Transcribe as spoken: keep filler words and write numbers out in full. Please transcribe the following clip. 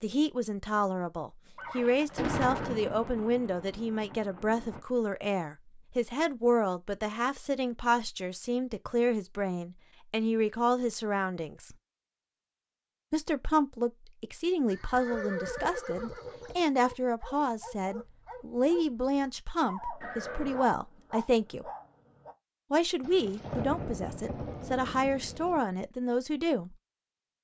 The heat was intolerable. He raised himself to the open window that he might get a breath of cooler air. His head whirled, but the half sitting posture seemed to clear his brain, and he recalled his surroundings. Mister Pump looked exceedingly puzzled and disgusted, and after a pause said, "Lady Blanche Pump is pretty well, I thank you. Why should we, who don't possess it, set a higher store on it than those who do?"